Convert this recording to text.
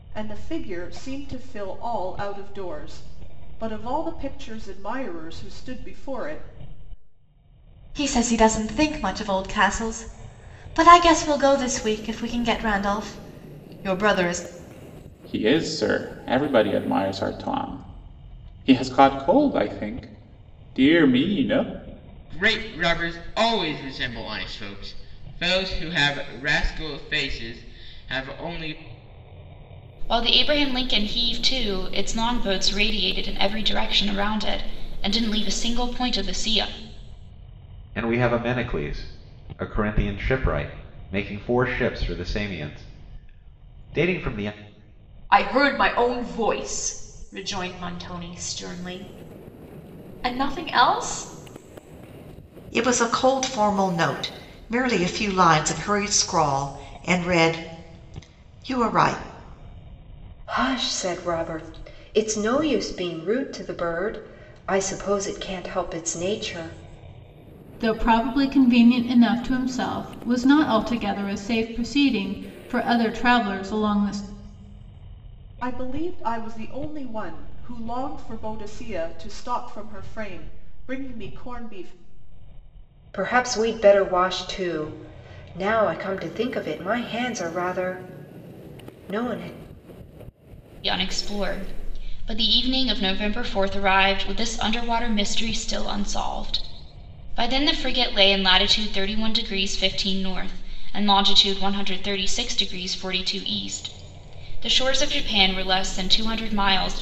and the figure seemed to fill all out of doors. But of all the picture's admirers who stood before it, "He says he doesn't think much of old castles, but I guess we'll go this week if we can get Randolph. Your brother is..." "He is, sir. Everybody admires our Tom. He has caught cold, I think. Dear me, no?" Great robbers always resemble honest folks. Those who have rascal faces have only... While the Abraham Lincoln heaved to, its longboats radiated in every direction around it, and didn't leave a single point of the sea. "And we have a Menecles, a Corinthian shipwright, making 4 ships for the Samians, dating from the..." "I heard my own voice," rejoined Montoni sternly. "And nothing else?" It was a cold formal note, merely a few lines of hurried scrawl, and read, "You are right." "Hush," said Robert. "It's no use being rude to the bird. I suppose it can't help its nature." Though probably convenient enough to himself, was not altogether a safe proceeding for other travelers along this. I believed I was the only one who longed for Boadicea to stop from her frame, bringing me corned beef. "Perhaps we'd better wash too. Now I come to think of it, my hands are rather... No one had... unexplored. But the evening of November 4th arrived with this underwater mystery still unsolved. By then the frigate lay in latitude 31 degrees 15 north and longitude 136 degrees 42 east. The shores of Japan were less than 200 miles